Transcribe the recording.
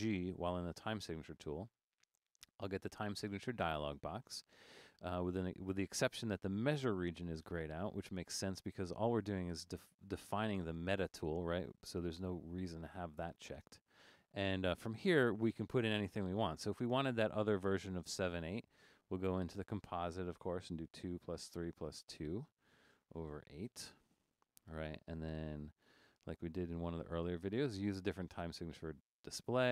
G while in the time signature tool. I'll get the time signature dialog box with the exception that the measure region is grayed out, which makes sense because all we're doing is defining the meta tool, right? So there's no reason to have that checked. And from here, we can put in anything we want. So if we wanted that other version of 7/8, we'll go into the composite, of course, and do 2 + 3 + 2 over 8. All right, and then like we did in one of the earlier videos, use a different time signature display.